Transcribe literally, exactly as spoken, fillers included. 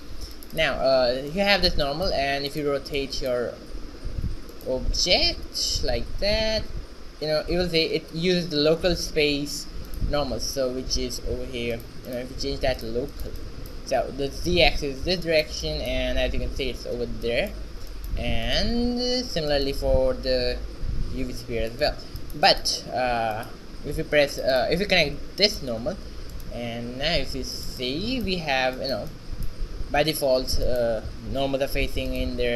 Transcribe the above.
Now uh, you have this normal, and if you rotate your object like that, you know, it will say it uses the local space normal, so which is over here. You know, if you change that to local, so the z-axis is this direction, and as you can see, it's over there. And similarly for the U V sphere as well. But uh, if you press, uh, if you connect this normal, and now if you see, we have, you know, by default uh, normals are facing in their